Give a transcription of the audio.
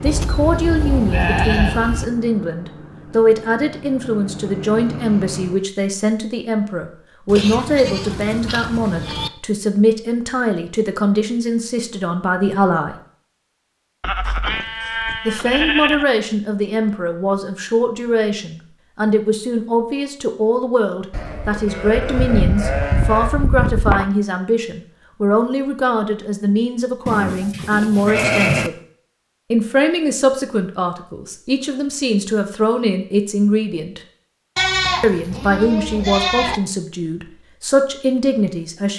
This cordial union between France and England, though it added influence to the joint embassy which they sent to the Emperor, was not able to bend that monarch to submit entirely to the conditions insisted on by the ally. The feigned moderation of the Emperor was of short duration, and it was soon obvious to all the world that his great dominions, far from gratifying his ambition, were only regarded as the means of acquiring and more extensive. In framing the subsequent articles, each of them seems to have thrown in its ingredient, by whom she was often subdued, such indignities as